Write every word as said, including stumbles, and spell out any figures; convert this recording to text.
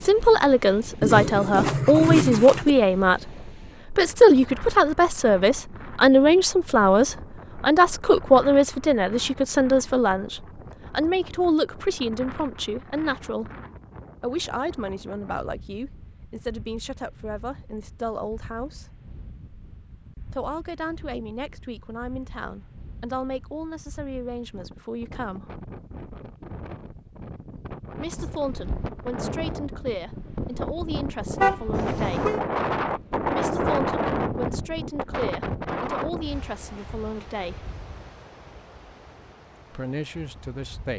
Simple elegance, as I tell her, always is what we aim at. But still you could put out the best service, and arrange some flowers, and ask cook what there is for dinner that she could send us for lunch, and make it all look pretty and impromptu and natural. I wish I'd money to run about like you, instead of being shut up forever in this dull old house. So I'll go down to Amy next week when I'm in town, and I'll make all necessary arrangements before you come. Mister Thornton went straight and clear into all the interests of the following day. Mister Thornton went straight and clear into all the interests of the following day. Pernicious to the state.